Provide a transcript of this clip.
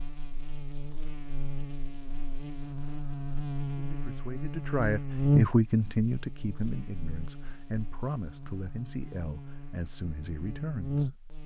He is persuaded to try it if we continue to keep him in ignorance, and promise to let him see L as soon as he returns.